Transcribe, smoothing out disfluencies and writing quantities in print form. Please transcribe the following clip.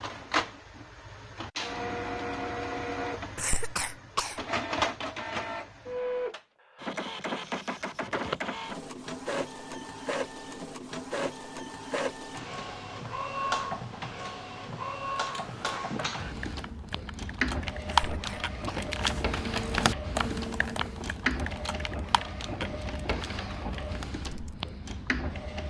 (no speech)